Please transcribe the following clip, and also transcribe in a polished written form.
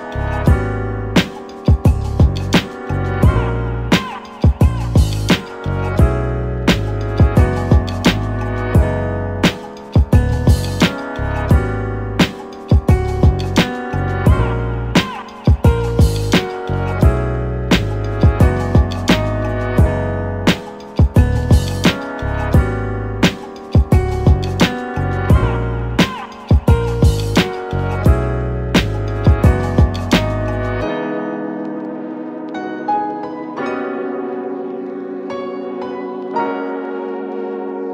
(no speech)